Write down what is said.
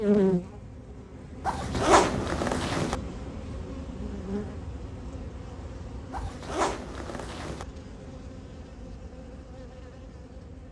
(no speech)